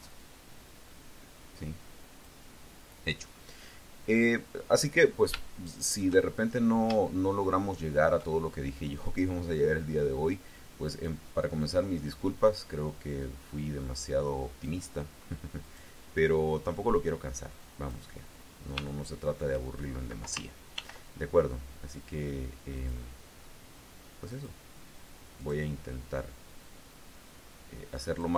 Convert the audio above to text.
¿Sí? Hecho. Así que, pues, si de repente no logramos llegar a todo lo que dije yo que íbamos a llegar el día de hoy, pues para comenzar, mis disculpas. Creo que fui demasiado optimista, pero tampoco lo quiero cansar. Vamos, que no se trata de aburrirlo en demasía. De acuerdo, así que, pues eso, voy a intentar hacerlo más